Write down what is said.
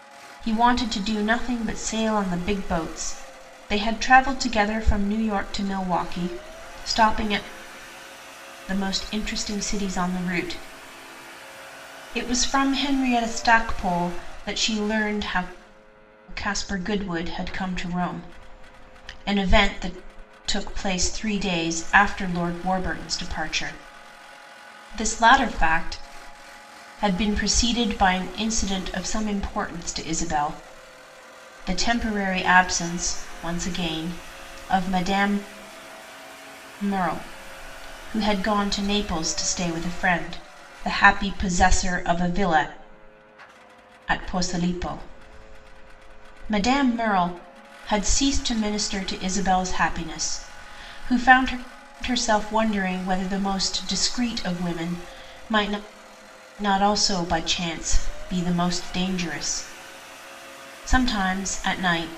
He wanted to do nothing but sail on the big boats. They had traveled together from New York to Milwaukee, stopping at the most interesting cities on the route. It was from Henrietta Stackpole that she learned how Caspar Goodwood had come to Rome, an event that took place 3 days after Lord Warburton's departure. This latter fact had been preceded by an incident of some importance to Isabelle, the temporary absence, once again, of Madame Merle, who had gone to Naples to stay with a friend, the happy possessor of a villa at Posillipo. Madame Merle had ceased to minister to Isabelle's happiness, who found herself wondering whether the most discreet of women might not also by chance be the most dangerous. Sometimes, at night,